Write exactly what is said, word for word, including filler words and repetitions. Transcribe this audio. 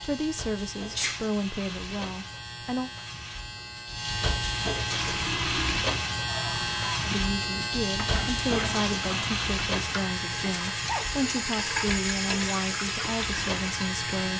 For these services, Berwin paid her well, and all they usually did, until excited by too quick those storms of gin, when she talked freely and unwisely to all the servants in the square.